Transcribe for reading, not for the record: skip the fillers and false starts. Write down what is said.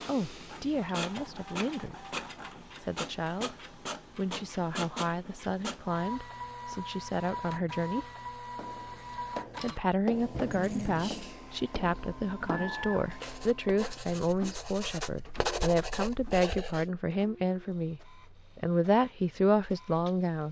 "Oh, dear, how I must have lingered!" said the child, when she saw how high the sun had climbed since she set out on her journey. And pattering up the garden path, she tapped at the cottage door. "To say the truth, I am only his poor shepherd, and I have come to beg your pardon for him and for me." And with that he threw off his long gown.